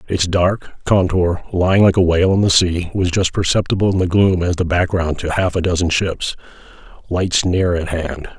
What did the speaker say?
Its dark contour, lying like a whale in the sea, was just perceptible in the gloom as the background to half a dozen ships, lights near at hand.